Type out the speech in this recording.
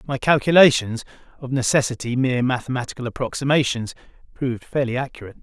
My calculations, of necessity mere mathematical approximations, proved fairly accurate.